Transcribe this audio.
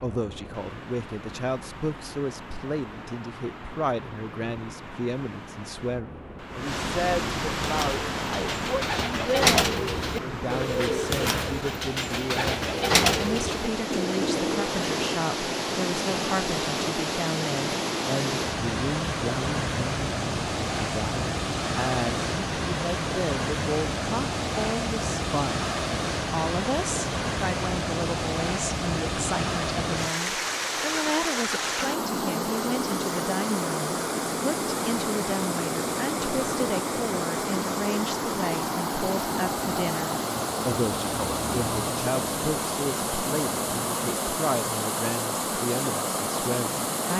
Although she called wicked, the child's books are as plain to indicate pride in her granny's preeminence in swearing. And he said to the clouds, "I wasn't there!" And down they sank through the thin blue air. When Mr. Peterkin reached the carpenter's shop, there was no carpenter to be found there. And the wind down and he had then the gold top and the spine. "All of us?" cried one of the little boys in the excitement of the moment. When the latter was explained to him, he went into the dining room, looked into a dumbwaiter, untwisted a cord, and arranged the plate and pulled up the dinner. Although she called it wicked, the child's books were as plain to indicate pride in her granny's preeminence in swearing. "I